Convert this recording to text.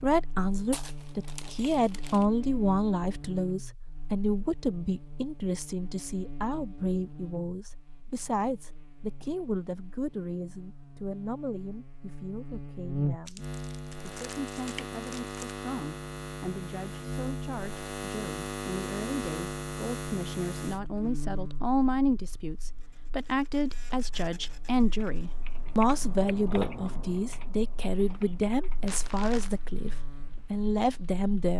Fred answered that he had only one life to lose, and it would be interesting to see how brave he was. Besides, the king would have good reason to annul him if he overcame them. The circumstantial evidence was strong, and the judge so charged Joe. In the early days, gold commissioners not only settled all mining disputes, but acted as judge and jury. Most valuable of these they carried with them as far as the cliff, and left them there.